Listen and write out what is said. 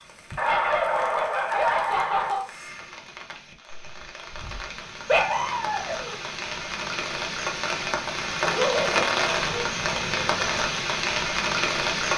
(no speech)